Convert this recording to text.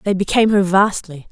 They became her vastly,